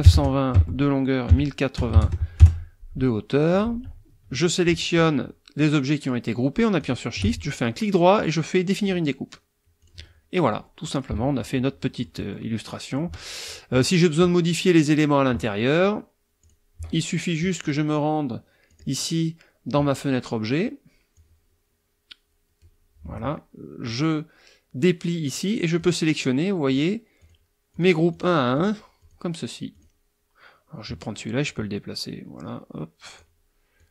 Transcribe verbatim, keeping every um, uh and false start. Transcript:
neuf cent vingt de longueur, mille quatre-vingts de hauteur. Je sélectionne les objets qui ont été groupés en appuyant sur Shift, je fais un clic droit et je fais définir une découpe. Et voilà, tout simplement, on a fait notre petite euh, illustration. Euh, si j'ai besoin de modifier les éléments à l'intérieur, il suffit juste que je me rende ici dans ma fenêtre objet. Voilà, je déplie ici et je peux sélectionner, vous voyez, mes groupes un à un, comme ceci. Alors je vais prendre celui-là et je peux le déplacer. Voilà, hop.